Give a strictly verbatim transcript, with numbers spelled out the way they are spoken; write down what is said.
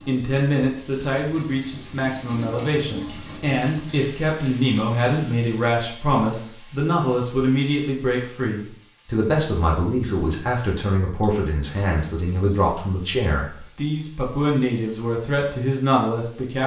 In ten minutes, the tide would reach its maximum elevation, and, if Captain Nemo hadn't made a rash promise, the Nautilus would immediately break free. To the best of my belief, it was after turning a portrait in his hands that he nearly dropped from the chair. These Papuan natives were a threat to his Nautilus, the Captain